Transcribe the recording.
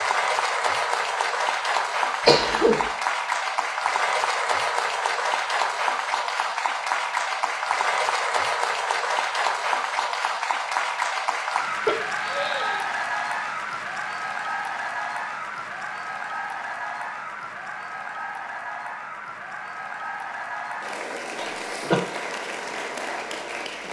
(no speech)